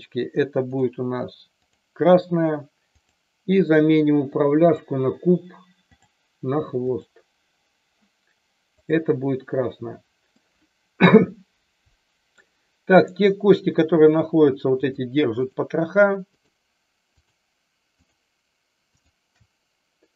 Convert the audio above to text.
Это будет у нас красная. И заменим управляшку на куб на хвост. Это будет красная. Так, те кости, которые находятся, вот эти держат потроха.